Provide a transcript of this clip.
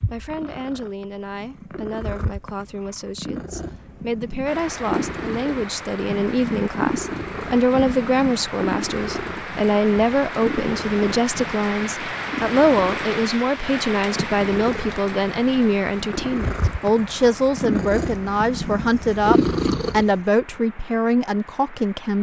My friend Angeline and I, another of my cloth-room associates, made the Paradise Lost a language study in an evening class under one of the grammar school masters, and I never opened to the majestic lines, "At Lowell it was more patronized by the mill people than any mere entertainment. Old chisels and broken knives were hunted up, and a boat repairing and caulking